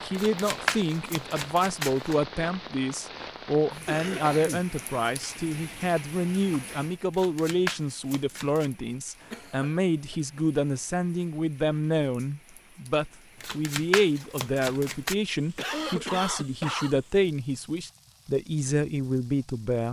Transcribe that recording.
he did not think it advisable to attempt this or any other enterprise till he had renewed amicable relations with the Florentines and made his good understanding with them known. But with the aid of their reputation, he trusted he should attain his wish, the easier it will be to bear.